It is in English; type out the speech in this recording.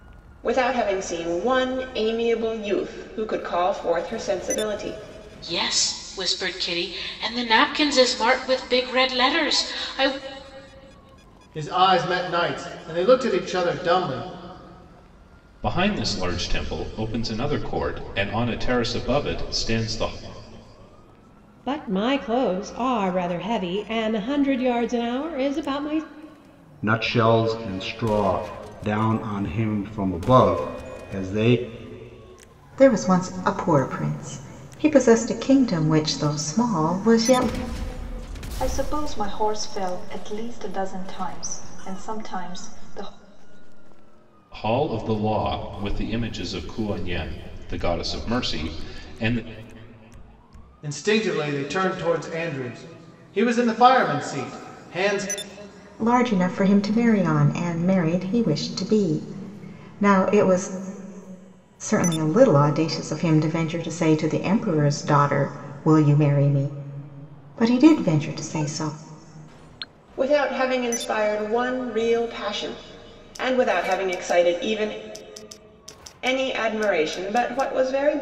without having seen one amiable youth who could call forth her sensibility. "Yes," whispered Kitty, "and the napkins is marked with big red letters. His eyes met Knight's, and they looked at each other dumbly. Behind this large temple opens another court, and on a terrace above it stands the... But my clothes are rather heavy, and 100 yards an hour is about my... Nutshells and straw down on him from above, as they... There was once a poor prince. He possessed a kingdom which, though small, was yet... I suppose my horse fell at least a dozen times, and sometimes the... Hall of the Law, with the images of Kuan Yin, the goddess of mercy, and the... Instinctively they turned towards Andrews. He was in the fireman's seat, hands... large enough for him to marry on, and married he wished to be. Now it was certainly a little audacious of him to venture to say to the Emperor's daughter, "Will you marry me?" But he did venture to say so. Without having inspired one real passion, and without having excited even any admiration but what was very